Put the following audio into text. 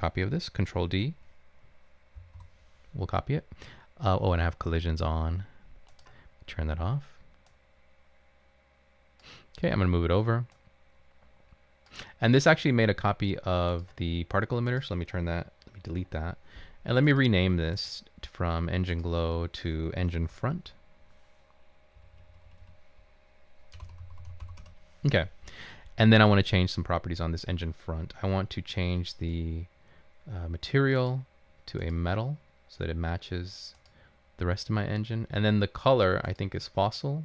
copy of this, Control D. We'll copy it. Oh, and I have collisions on. Turn that off. Okay, I'm going to move it over. And this actually made a copy of the particle emitter. So let me turn that, let me delete that. And let me rename this from engine glow to engine front. Okay. And then I want to change some properties on this engine front. I want to change the material to a metal so that it matches the rest of my engine. And then the color, I think, is fossil.